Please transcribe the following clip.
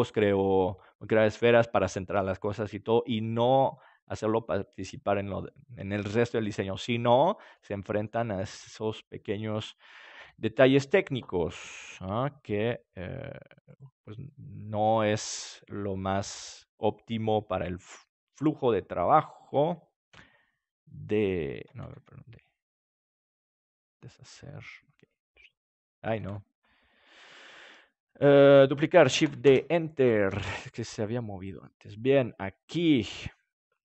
creó esferas para centrar las cosas y todo, y no hacerlo participar en el resto del diseño, sino se enfrentan a esos pequeños detalles técnicos que pues no es lo más óptimo para el flujo de trabajo de... No, a ver, perdón, de deshacer. Okay. Ay, no. Duplicar, Shift D, Enter, que se había movido antes. Bien, aquí